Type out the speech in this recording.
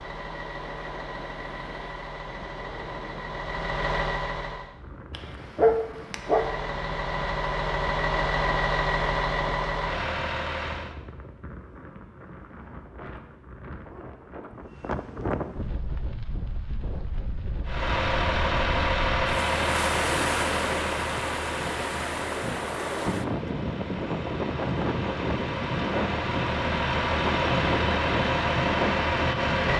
(no speech)